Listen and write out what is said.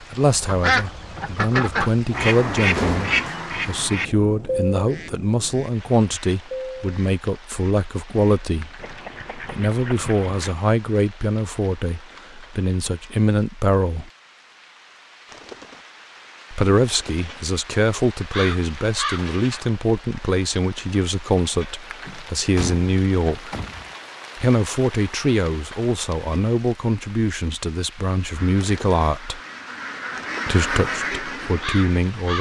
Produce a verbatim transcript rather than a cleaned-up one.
At last, however, a band of twenty-coloured gentlemen was secured in the hope that muscle and quantity would make up for lack of quality. But never before has a high-grade pianoforte been in such imminent peril. Paderewski is as careful to play his best in the least important place in which he gives a concert as he is in New York. Pianoforte trios also are noble contributions to this branch of musical art. It is touched for tuning or